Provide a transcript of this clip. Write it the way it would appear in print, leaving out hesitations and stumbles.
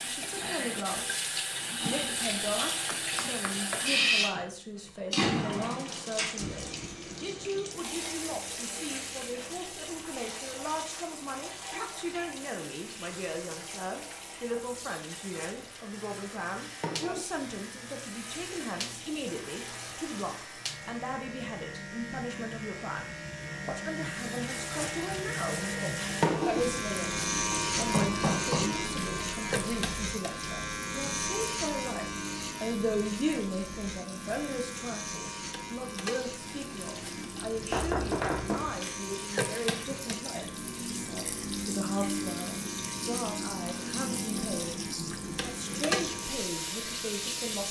She's still really got Nick's head off. So beautiful eyes to his face with a long certain Did you or did you not receive for the forced information a large sum of money? Perhaps you don't know me, my dear young sir. Your little friend, you know, of the Goblin Clan. Your sentence is that you be taken hence immediately to the block, and there be beheaded in punishment of your crime. What under heaven has come to her now? That is someone to select her. You are so far right, although you may think that a friendless trifle not worth speaking of. I assure you that I feel in a very different light. With a half smile, dark-eyed, handsome pale, that strange page with the face of the